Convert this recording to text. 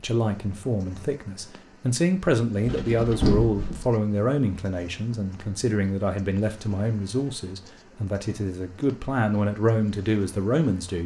much alike in form and thickness, and seeing presently that the others were all following their own inclinations, and considering that I had been left to my own resources, and that it is a good plan when at Rome to do as the Romans do,